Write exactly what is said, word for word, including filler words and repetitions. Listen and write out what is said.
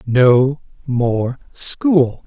No more school.